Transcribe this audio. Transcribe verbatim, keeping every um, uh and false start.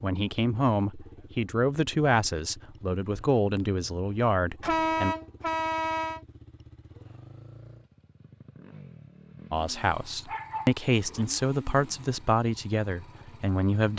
When he came home, he drove the two asses, loaded with gold, into his little yard, and Law's house. Make haste and sew the parts of this body together, and when you have